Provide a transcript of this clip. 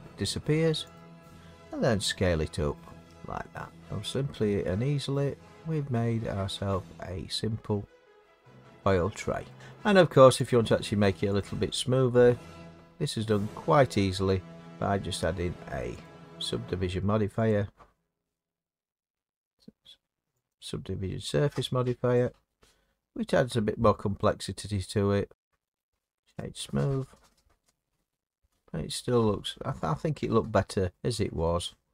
disappears, and then scale it up like that. So simply and easily we've made ourselves a simple oil tray. And of course, if you want to actually make it a little bit smoother, this is done quite easily by just adding a subdivision modifier, subdivision surface modifier, which adds a bit more complexity to it. Shade smooth. But it still looks, I think it looked better as it was.